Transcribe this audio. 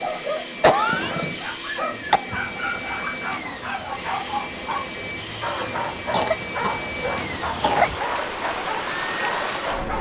(no speech)